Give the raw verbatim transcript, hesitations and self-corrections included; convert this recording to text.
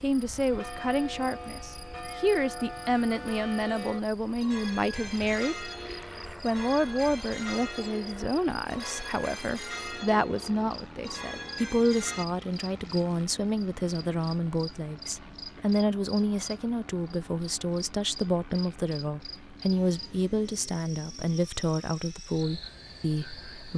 came to say with cutting sharpness, "Here is the eminently amenable nobleman you might have married." When Lord Warburton lifted his own eyes, however, that was not what they said. He pulled his heart and tried to go on swimming with his other arm and both legs. And then it was only a second or two before his toes touched the bottom of the river, and he was able to stand up and lift her out of the pool. The